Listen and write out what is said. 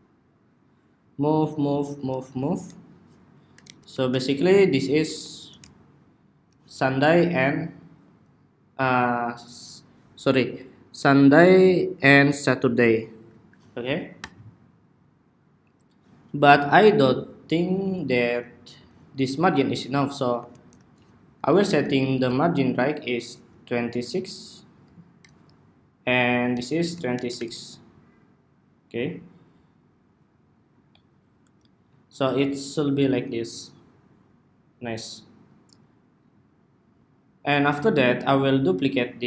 move. So basically this is Sandai and Saturday. Okay, but I don't think that this margin is enough, so I will setting the margin right is 26 and this is 26. Okay, so it should be like this. Nice. And after that I will duplicate this.